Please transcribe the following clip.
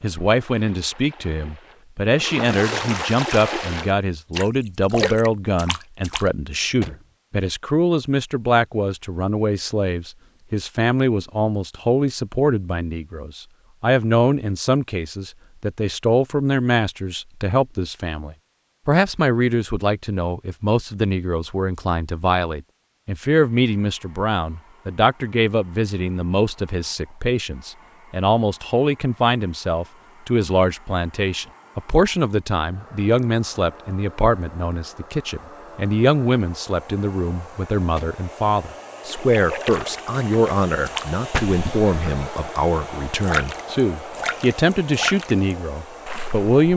His wife went in to speak to him, but as she entered, he jumped up and got his loaded double-barreled gun and threatened to shoot her. But as cruel as Mr. Black was to runaway slaves, his family was almost wholly supported by Negroes. I have known, in some cases, that they stole from their masters to help this family. Perhaps my readers would like to know if most of the Negroes were inclined to violate. In fear of meeting Mr. Brown, the doctor gave up visiting the most of his sick patients, and almost wholly confined himself to his large plantation. A portion of the time, the young men slept in the apartment known as the kitchen, and the young women slept in the room with their mother and father. Swear first, on your honor, not to inform him of our return. 2. He attempted to shoot the Negro, but William